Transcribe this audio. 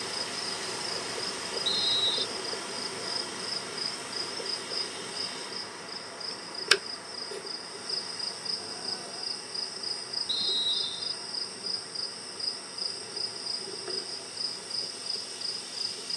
(no speech)